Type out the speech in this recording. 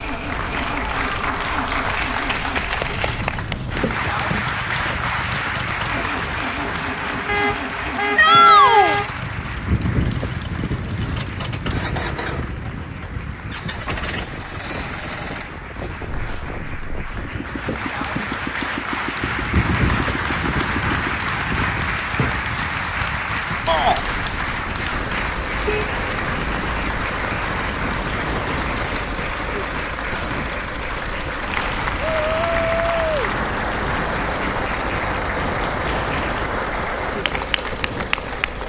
(no speech)